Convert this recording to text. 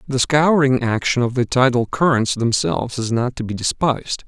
The scouring action of the tidal currents themselves is not to be despised.